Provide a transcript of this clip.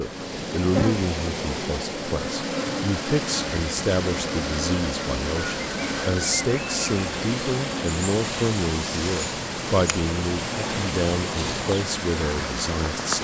In removing you from quest, you fix and establish the disease by motion, as stakes sink deeper and more firmly into the earth by being moved up and down in the place where they are designed to